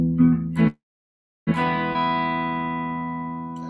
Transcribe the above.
(no speech)